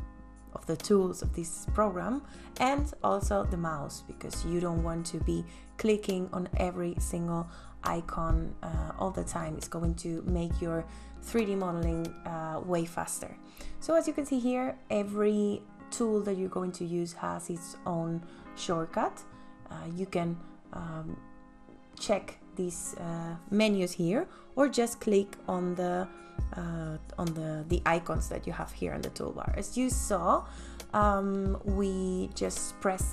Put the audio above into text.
of the tools of this program, and also the mouse, because you don't want to be clicking on every single icon all the time. It's going to make your 3D modeling way faster. So as you can see here, every tool that you're going to use has its own shortcut. You can check these menus here, or just click on the icons that you have here on the toolbar. As you saw, we just press